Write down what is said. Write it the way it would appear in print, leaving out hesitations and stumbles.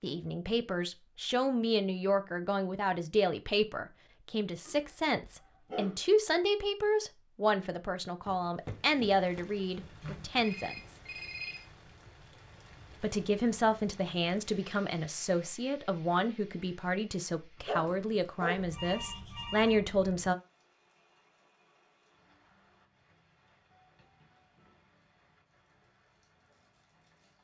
The evening papers, show me a New Yorker going without his daily paper, came to 6 cents, and 2 Sunday papers, one for the personal column and the other to read, were 10 cents. But to give himself into the hands to become an associate of one who could be party to so cowardly a crime as this, Lanyard told himself